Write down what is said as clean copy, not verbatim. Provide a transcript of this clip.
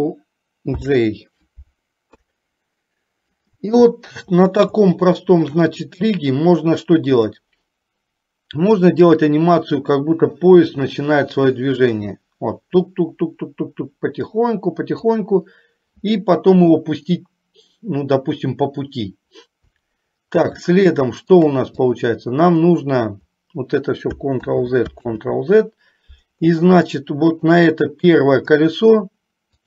J. И вот на таком простом, значит, риге можно что делать? Можно делать анимацию, как будто поезд начинает свое движение. Вот, тук-тук-тук-тук-тук-тук, потихоньку, потихоньку. И потом его пустить, ну, допустим, по пути. Так, следом, что у нас получается? Нам нужно вот это все Ctrl-Z, Ctrl-Z. И значит, вот на это первое колесо